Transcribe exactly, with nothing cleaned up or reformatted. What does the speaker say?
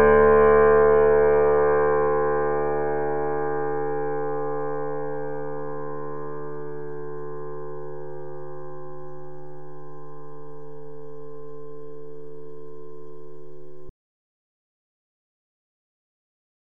(no speech)